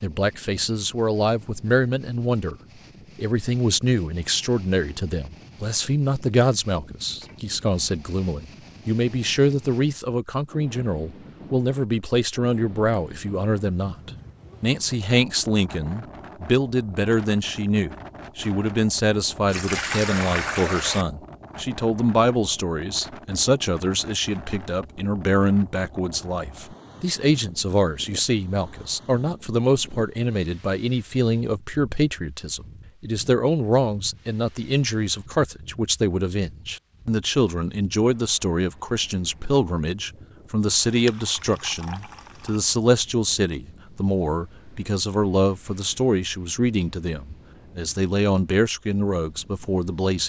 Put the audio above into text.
Their black faces were alive with merriment and wonder. Everything was new and extraordinary to them. "Blaspheme not the gods, Malchus," Giscon said gloomily. "You may be sure that the wreath of a conquering general will never be placed around your brow if you honor them not." Nancy Hanks Lincoln builded better than she knew. She would have been satisfied with a cabin life for her son. She told them Bible stories and such others as she had picked up in her barren backwoods life. "These agents of ours, you see, Malchus, are not for the most part animated by any feeling of pure patriotism. It is their own wrongs and not the injuries of Carthage which they would avenge." And the children enjoyed the story of Christian's pilgrimage from the city of destruction to the celestial city, the more because of her love for the story she was reading to them as they lay on bearskin rugs before the blazing